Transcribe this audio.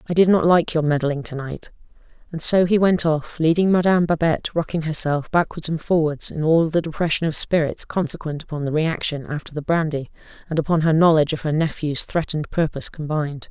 I did not like your meddling tonight." And so he went off, leading Madame Babette rocking herself backwards and forwards in all the depression of spirits consequent upon the reaction after the brandy and upon her knowledge of her nephew's threatened purpose combined.